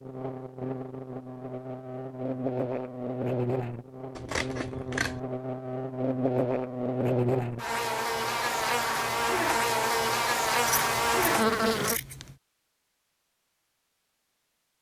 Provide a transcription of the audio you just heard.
(no speech)